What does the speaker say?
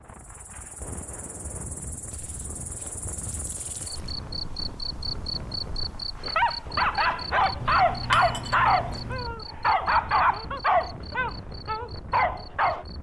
(no speech)